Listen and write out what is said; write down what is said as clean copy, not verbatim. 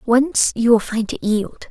Once you are fine to yield.